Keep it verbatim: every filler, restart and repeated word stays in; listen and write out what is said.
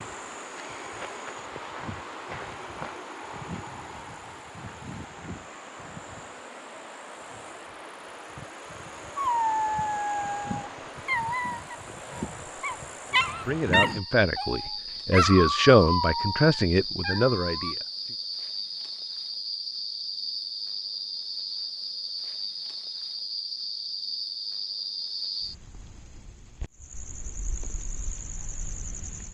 Bring it out emphatically, as he has shown by contrasting it with another idea.